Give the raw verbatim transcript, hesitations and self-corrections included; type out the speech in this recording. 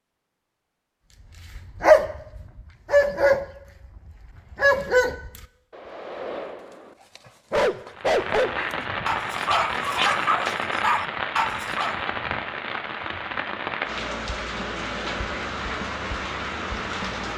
(no speech)